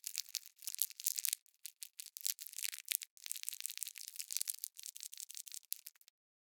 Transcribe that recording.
(no speech)